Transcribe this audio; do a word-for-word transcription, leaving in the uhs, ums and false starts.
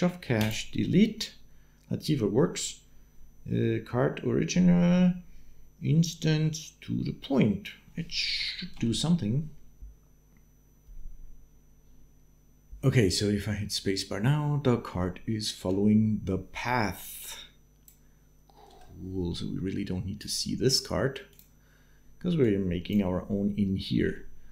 Shove cache, delete. Let's see if it works. Uh, card original instance to the point. It should do something. Okay, so if I hit spacebar now, the card is following the path. Cool, so we really don't need to see this card because we're making our own in here.